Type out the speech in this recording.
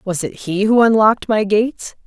Was it he who unlocked my gates?